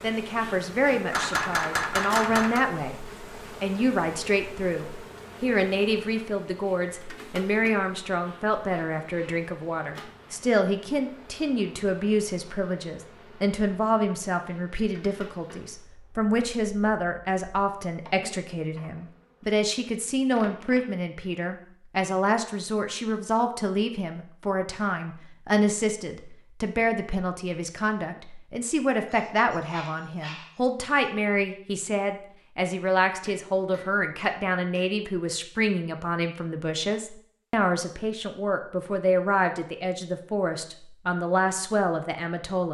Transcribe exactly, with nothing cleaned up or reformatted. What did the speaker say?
Then the Kaffirs, very much surprised, and all run that way. And you ride straight through. Here a native refilled the gourds, and Mary Armstrong felt better after a drink of water. Still, he continued to abuse his privileges, and to involve himself in repeated difficulties, from which his mother as often extricated him. But as she could see no improvement in Peter, as a last resort she resolved to leave him, for a time, unassisted, to bear the penalty of his conduct, and see what effect that would have on him. "Hold tight, Mary," he said, as he relaxed his hold of her and cut down a native who was springing upon him from the bushes. Hours of patient work before they arrived at the edge of the forest on the last swell of the Amatola.